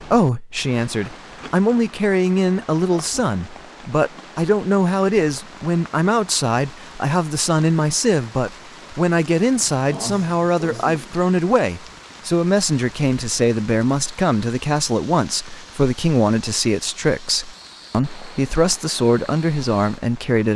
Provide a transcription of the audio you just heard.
"Oh," she answered, "I'm only carrying in a little sun. But I don't know how it is. When I'm outside, I have the sun in my sieve, but when I get inside, somehow or other, I've thrown it away." So a messenger came to say the bear must come to the castle at once, for the king wanted to see its tricks. He thrust the sword under his arm and carried it